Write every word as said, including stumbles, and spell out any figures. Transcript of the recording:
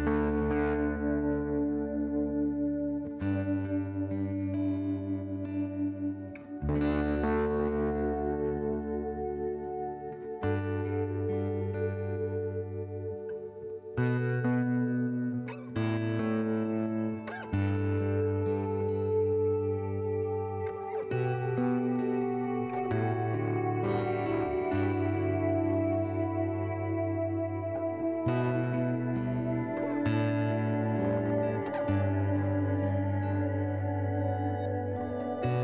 (no speech)